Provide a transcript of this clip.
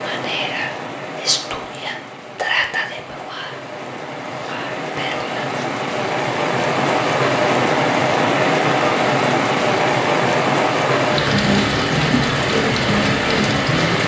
manera estudia, trata de probar verla.